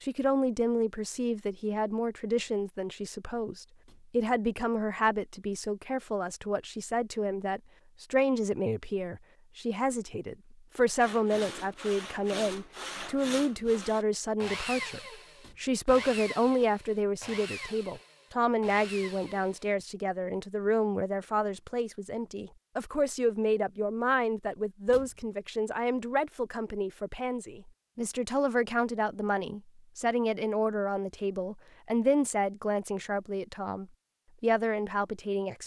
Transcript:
She could only dimly perceive that he had more traditions than she supposed. It had become her habit to be so careful as to what she said to him that, strange as it may appear, she hesitated, for several minutes after he had come in, to allude to his daughter's sudden departure. She spoke of it only after they were seated at table. Tom and Maggie went downstairs together into the room where their father's place was empty. "Of course you have made up your mind that with those convictions I am dreadful company for Pansy." Mr. Tulliver counted out the money, setting it in order on the table, and then said, glancing sharply at Tom, the other in palpitating expectation,